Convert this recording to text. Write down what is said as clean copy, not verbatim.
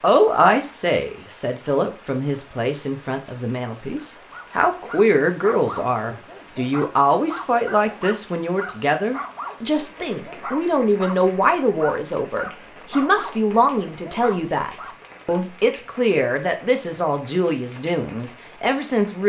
"Oh, I say," said Philip from his place in front of the mantelpiece. "How queer girls are. Do you always fight like this when you're together?" "Just think, we don't even know why the war is over. He must be longing to tell you that." "Well, it's clear that this is all Julia's doings, ever since